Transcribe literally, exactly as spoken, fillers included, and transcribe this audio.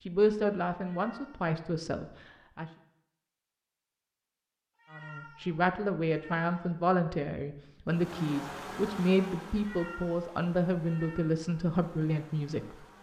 She burst out laughing once or twice to herself as she, um, she rattled away a triumphant voluntary on the keys, which made the people pause under her window to listen to her brilliant music.